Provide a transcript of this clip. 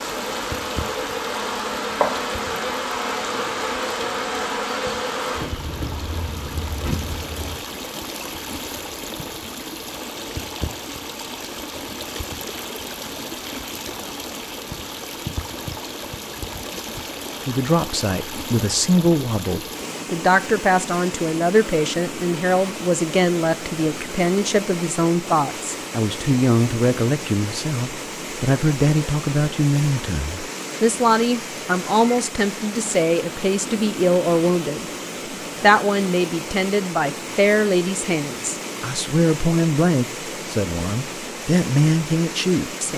To the drop site with a single wobble. The doctor passed on to another patient, and Harold was again left to the companionship of his own thoughts. I was too young to recollect you myself, but I've heard Daddy talk about you many a time. Miss Lottie, I'm almost tempted to say it pays to be ill or wounded. That one may be tended by fair ladies' hands. I swear point blank, said one, that man can't shoot.